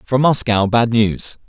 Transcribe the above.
From Moscow, bad news.